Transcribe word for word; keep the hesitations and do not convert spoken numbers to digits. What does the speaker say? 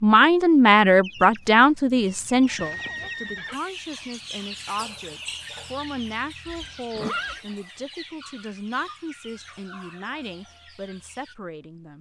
Mind and matter brought down to the essential, to the consciousness and its objects, form a natural whole, and the difficulty does not consist in uniting, but in separating them.